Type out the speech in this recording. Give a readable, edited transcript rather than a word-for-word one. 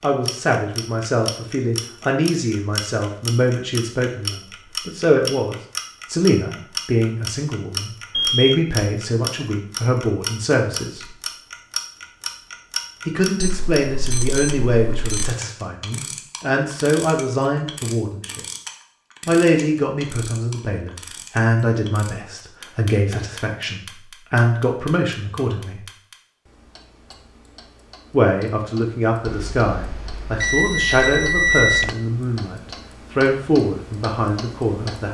I was savage with myself for feeling uneasy in myself the moment she had spoken to her, but so it was. Selina, being a single woman, made me pay so much a week for her board and services. He couldn't explain it in the only way which would have satisfied me, and so I resigned the wardenship. My lady got me put under the bailiff, and I did my best, and gave satisfaction, and got promotion accordingly. Way after looking up at the sky, I saw the shadow of a person in the moonlight thrown forward from behind the corner of the